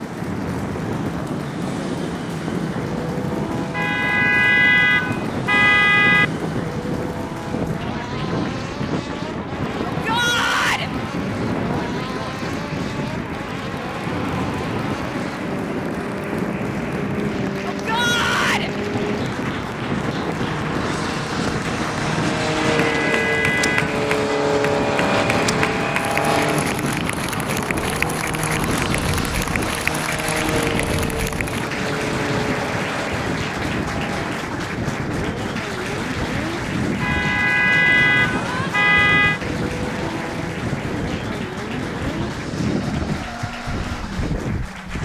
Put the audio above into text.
(no speech)